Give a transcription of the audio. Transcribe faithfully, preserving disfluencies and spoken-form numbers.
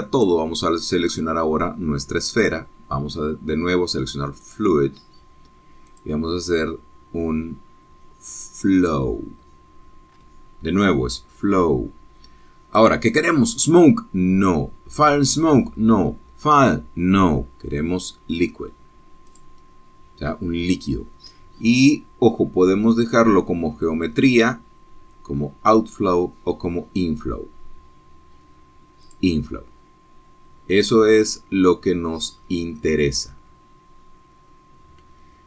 todo, vamos a seleccionar ahora nuestra esfera. Vamos a de nuevo seleccionar Fluid y vamos a hacer un Flow. De nuevo es Flow. Ahora, ¿qué queremos? Smoke, no. Fire and Smoke, no. Fire, no. Queremos Liquid. O sea, un líquido. Y, ojo, podemos dejarlo como geometría, como Outflow o como Inflow. Inflow. Eso es lo que nos interesa.